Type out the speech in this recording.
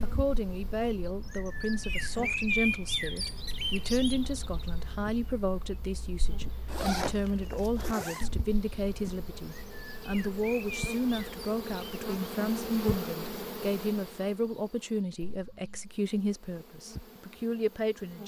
Accordingly, Baliol, though a prince of a soft and gentle spirit, returned into Scotland highly provoked at this usage, and determined at all hazards to vindicate his liberty, and the war which soon after broke out between France and England gave him a favourable opportunity of executing his purpose. Peculiar patronage